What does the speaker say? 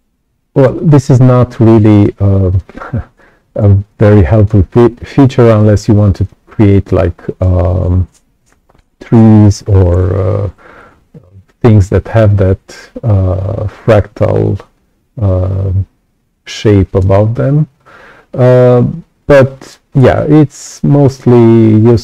Well, this is not really a very helpful feature unless you want to create like trees or things that have that fractal shape above them. But yeah, it's mostly useful